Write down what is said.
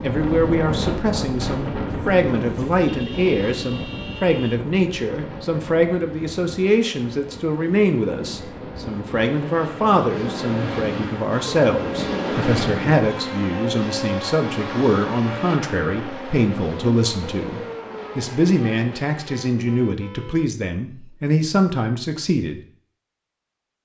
Everywhere we are suppressing some fragment of light and air, some fragment of nature, some fragment of the associations that still remain with us, some fragment of our fathers, some fragment of ourselves. Professor Haddock's views on the same subject were, on the contrary, painful to listen to. This busy man taxed his ingenuity to please them, and he sometimes succeeded.